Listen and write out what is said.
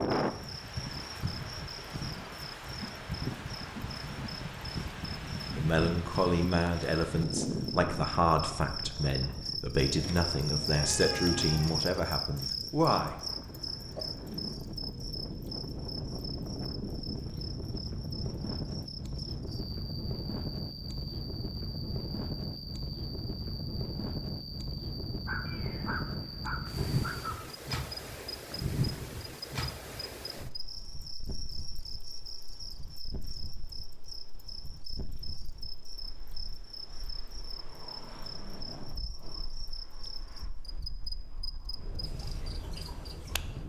The melancholy mad elephants, like the hard-fact men, abated nothing of their set routine, whatever happened. Why?